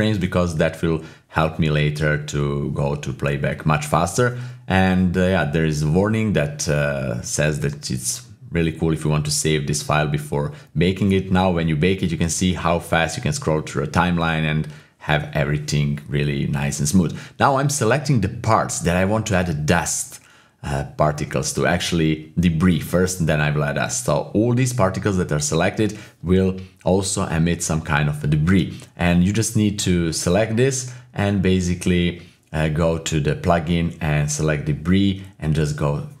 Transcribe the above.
frames because that will help me later to go to playback much faster. And yeah, there is a warning that says that it's really cool if you want to save this file before baking it. Now when you bake it, you can see how fast you can scroll through a timeline and have everything really nice and smooth. Now I'm selecting the parts that I want to add a dust particles to, actually debris first, and then I will add dust. So all these particles that are selected will also emit some kind of a debris, and you just need to select this and basically go to the plugin and select debris and just go